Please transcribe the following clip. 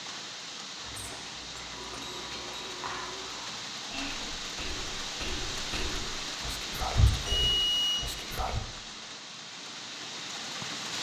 (no speech)